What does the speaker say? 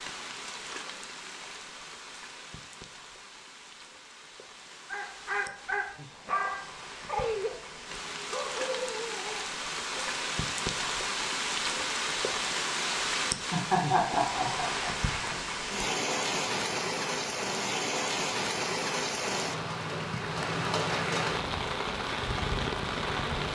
(no speech)